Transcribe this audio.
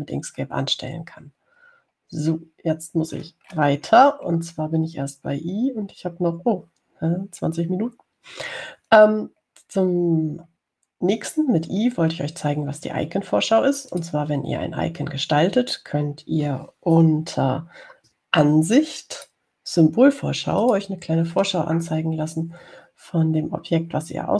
Inkscape anstellen kann. So, jetzt muss ich weiter und zwar bin ich erst bei I und ich habe noch 20 Minuten. Zum nächsten mit I wollte ich euch zeigen, was die Icon-Vorschau ist. Und zwar, wenn ihr ein Icon gestaltet, könnt ihr unter Ansicht, Symbolvorschau, euch eine kleine Vorschau anzeigen lassen von dem Objekt, was ihr